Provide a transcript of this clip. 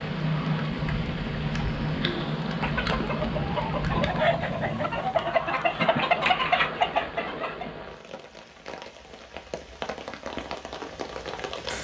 (no speech)